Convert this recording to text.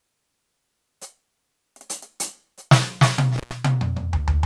(no speech)